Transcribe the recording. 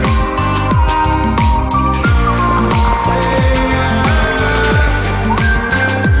(no speech)